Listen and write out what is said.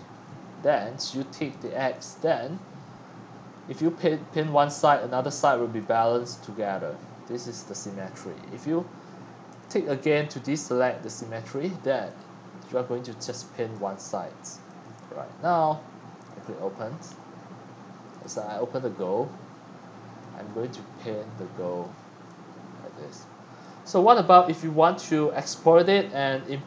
Then you take the X. Then if you pin one side, another side will be balanced together. This is the symmetry. If you take again to deselect the symmetry, then you are going to just pin one side. Right now, I click open. So I open the goal. I'm going to pin the goal like this. So what about if you want to export it and